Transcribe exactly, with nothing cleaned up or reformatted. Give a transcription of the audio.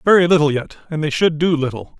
Very little yet, and they should do little.